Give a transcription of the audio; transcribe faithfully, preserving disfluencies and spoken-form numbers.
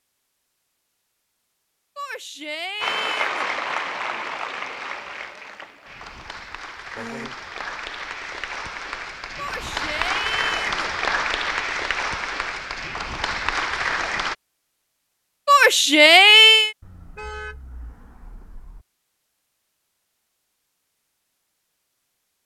For shame! For shame! For shame!